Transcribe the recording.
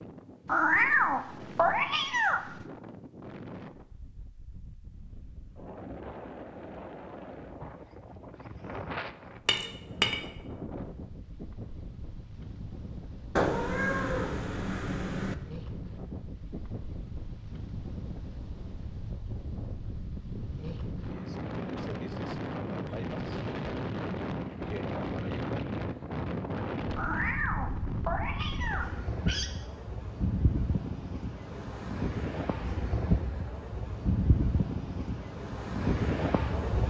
(no speech)